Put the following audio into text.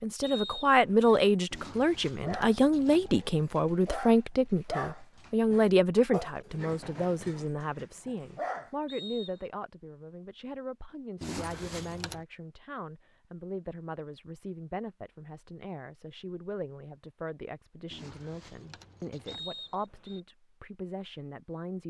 Instead of a quiet, middle-aged clergyman, a young lady came forward with frank dignity. A young lady of a different type to most of those he was in the habit of seeing. Margaret knew that they ought to be removing, but she had a repugnance to the idea of a manufacturing town, and believed that her mother was receiving benefit from Heston Air, so she would willingly have deferred the expedition to Milton. Is it what obstinate prepossession that blinds you